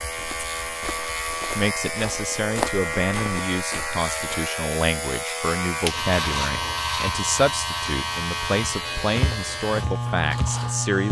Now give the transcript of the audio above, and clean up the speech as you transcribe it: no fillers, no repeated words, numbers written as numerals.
makes it necessary to abandon the use of constitutional language for a new vocabulary, and to substitute in the place of plain historical facts a series